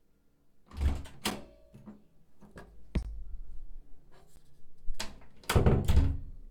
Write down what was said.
(no speech)